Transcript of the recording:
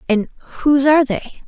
And whose are they?